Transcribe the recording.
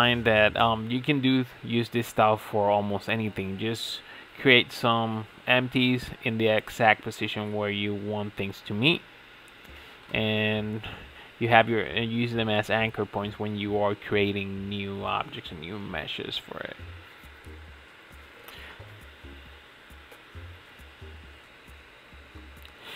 that you can use this stuff for almost anything. Just create some empties in the exact position where you want things to meet, and you have use them as anchor points when you are creating new objects and new meshes for it.